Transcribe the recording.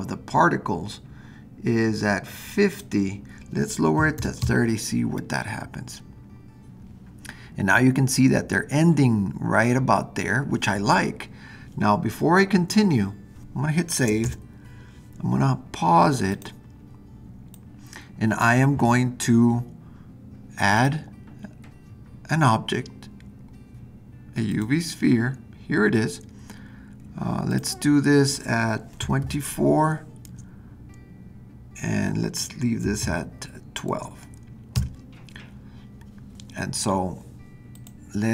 the particles is at 50. Let's lower it to 30, see what that happens. And now you can see that they're ending right about there, which I like. Now, before I continue, I'm going to hit save. I'm going to pause it. And I am going to add an object, a UV sphere. Here it is. Let's do this at 24. And let's leave this at 12. And so